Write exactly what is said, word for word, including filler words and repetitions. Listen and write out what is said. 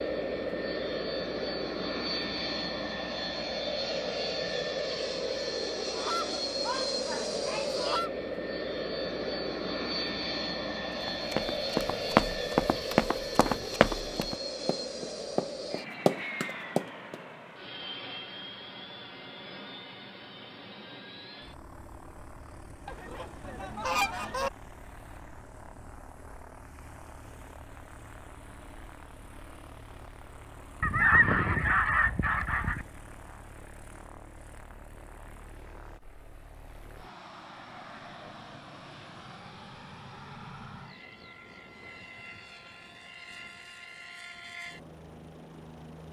(no speech)